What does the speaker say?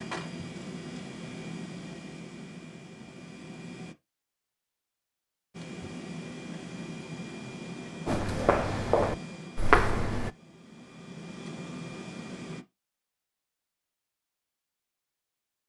(no speech)